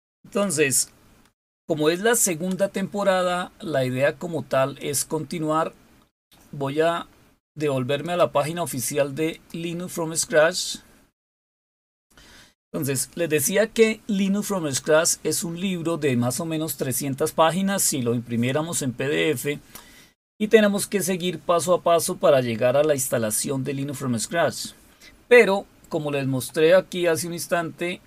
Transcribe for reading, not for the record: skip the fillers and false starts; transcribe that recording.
Entonces, como es la segunda temporada, la idea como tal es continuar. Voy a devolverme a la página oficial de Linux from Scratch. Entonces, les decía que Linux from Scratch es un libro de más o menos 300 páginas si lo imprimiéramos en PDF. Y tenemos que seguir paso a paso para llegar a la instalación de Linux from Scratch. Pero, como les mostré aquí hace un instante,